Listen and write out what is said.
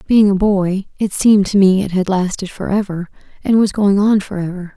Being a boy, it seemed to me it had lasted forever, and was going on forever.